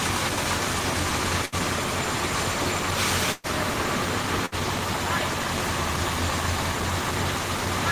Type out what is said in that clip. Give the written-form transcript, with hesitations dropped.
(no speech)